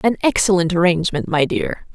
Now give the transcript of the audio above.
An excellent arrangement, my dear.